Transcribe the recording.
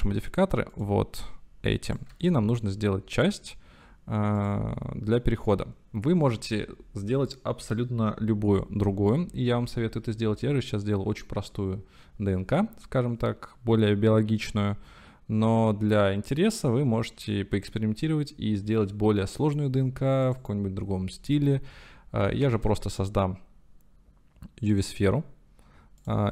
модификаторы, вот эти, и нам нужно сделать часть для перехода. Вы можете сделать абсолютно любую другую, и я вам советую это сделать. Я же сейчас сделал очень простую ДНК, скажем так, более биологичную, но для интереса вы можете поэкспериментировать и сделать более сложную ДНК в каком-нибудь другом стиле. Я же просто создам UV-сферу